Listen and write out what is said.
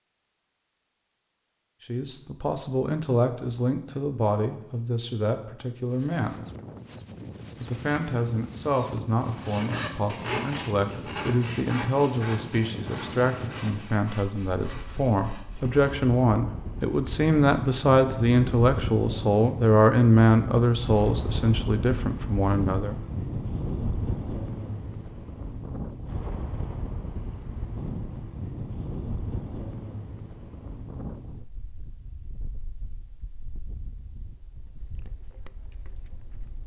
species the possible intellect is linked to the body of this or that particular man. But the phantasm itself is not a form of the possible intellect, it is the intelligible species abstracted from the phantasm that is a form. Objection 1. It would seem that besides the intellectual soul, there are in man other souls essentially different from one another.